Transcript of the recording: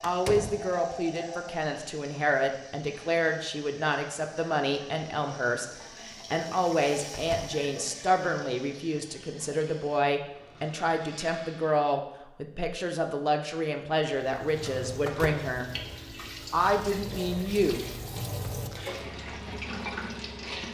Always the girl pleaded for Kenneth to inherit and declared she would not accept the money and Elmhurst, and always Aunt Jane stubbornly refused to consider the boy and tried to tempt the girl with pictures of the luxury and pleasure that riches would bring her. I didn't mean you.